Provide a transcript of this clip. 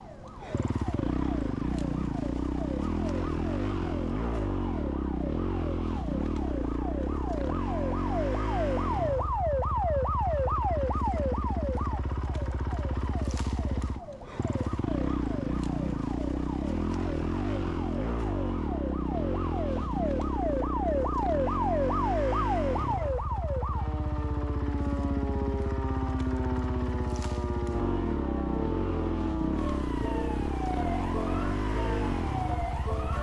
(no speech)